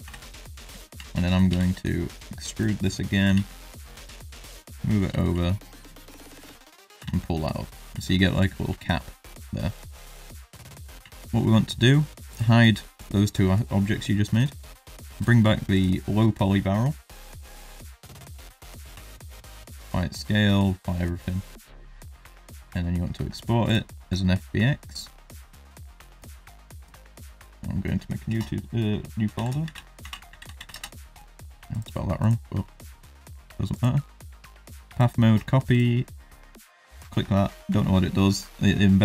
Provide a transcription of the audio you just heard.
And then I'm going to extrude this again, move it over, and pull out. So you get like a little cap there. What we want to do, hide those two objects you just made, bring back the low poly barrel, quiet scale, apply everything, and then you want to export it as an FBX. I'm going to make a new folder. I spelled that wrong, but doesn't matter. Path mode copy, click that, don't know what it does. It embeds